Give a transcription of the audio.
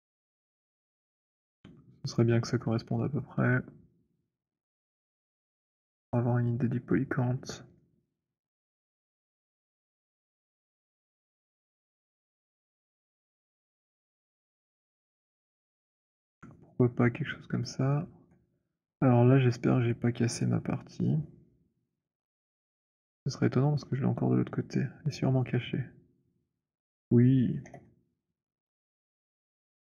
Ce serait bien que ça corresponde à peu près. Pour avoir une idée du polycante. Pourquoi pas quelque chose comme ça. Alors là, j'espère que j'ai pas cassé ma partie. Ce serait étonnant parce que je l'ai encore de l'autre côté. Elle est sûrement cachée. Oui.